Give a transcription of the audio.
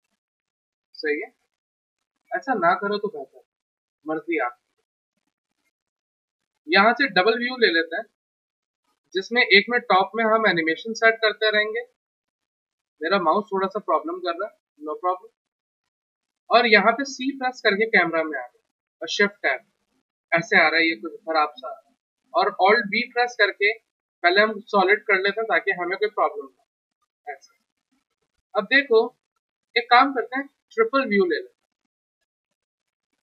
सही है, ऐसा ना करो तो बेहतर, मर्जी आपकी। यहाँ से डबल व्यू ले लेते हैं, जिसमें एक में टॉप में हम एनिमेशन सेट करते रहेंगे। मेरा माउस थोड़ा सा प्रॉब्लम कर रहा है, नो प्रॉब्लम। और यहाँ पे सी प्रेस करके कैमरा में आ गया और शिफ्ट टैब ऐसे आ रहा है, ये कुछ खराब सा। और ऑल्ट बी प्रेस करके पहले हम सॉलिड कर लेते हैं ताकि हमें कोई प्रॉब्लम ना ऐसे। अब देखो एक काम करते हैं, ट्रिपल व्यू ले लेते हैं।